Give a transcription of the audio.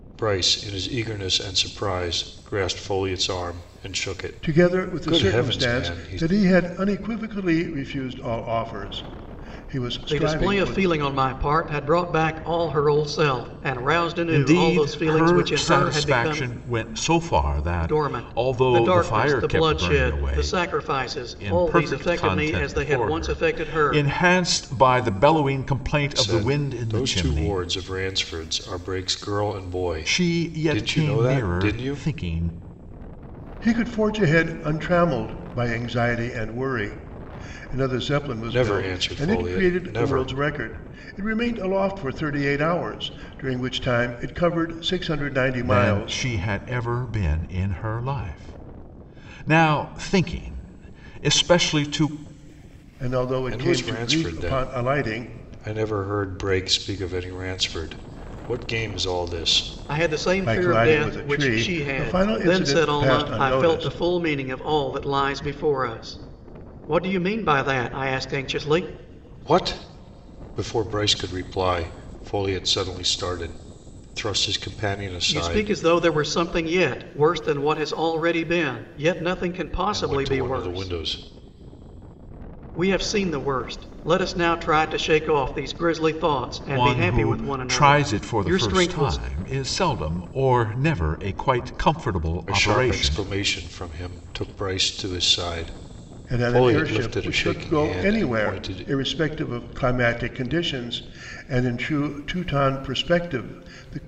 Bryce, in his eagerness and surprise, grasped Folliot's arm and shook it. Together with the circumstance that he had unequivocally refused all offers. He was the display of feeling on my part had brought back all her old self and aroused anew all those feelings which in her had become went so far that dormant. Although the darkness, the fire the bloodshed, away, the sacrifices, all these affected me as they had once affected her. Enhanced by the bellowing complaint of the wind in the chimney. Those 2 wards of Ransford's are Brake's girl and boy. She yet came nearer, thinking. He could forge ahead untrammeled by anxiety and worry. Another Zeppelin was built, and it created the world's record. It remained aloft for 38 hours, during which time it covered 690 miles. Than she had ever been in her life. Now, thinking, especially to... And although it came to grief upon alighting... I never heard Brake speak of any Ransford. What game is all this? I had the same fear of death which she had. Then, said Alma, I felt the full meaning of all that lies before us. What do you mean by that? I asked anxiously. What? Before Bryce could reply, Folliot suddenly started, thrust his companion aside. You speak as though there were something yet, worse than what has already been, yet nothing can possibly be worse. One of the windows. We have seen the worst. Let us now try to shake off these grisly thoughts and be happy with one another. Tries it for the first time is seldom or never a quite comfortable operation. A sharp exclamation from him took Bryce to his side. And had an airship which could go anywhere, irrespective of climatic conditions, and in true Teuton perspective, the